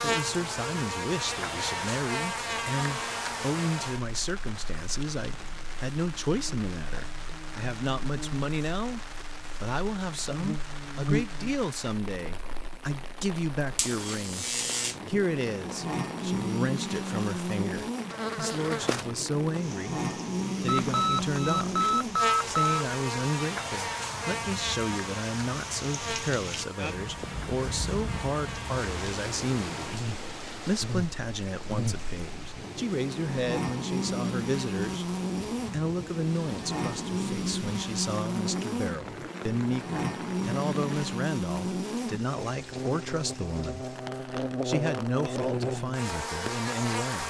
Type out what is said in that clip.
It was Sir Simon's wish that we should marry, and owing to my circumstances, I had no choice in the matter. I have not much money now, but I will have a great deal someday. I give you back your ring. Here it is. She wrenched it from her finger. His lordship was so angry that he got me turned off, saying I was ungrateful. Let me show you that I am not so careless of others, or so hard-hearted as I seem to be. Miss Plantagenet wants a favor. She raised her head when she saw her visitors, and a look of annoyance crossed her face when she saw Mr. Barrow, Ben Meeker, and although Miss Randolph did not like or trust the woman, she had no fault to find with her in any way.